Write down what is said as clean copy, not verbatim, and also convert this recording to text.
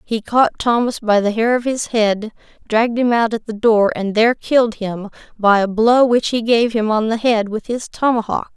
He caught Thomas by the hair of his head, dragged him out at the door, and there killed him by a blow which he gave him on the head with his tomahawk.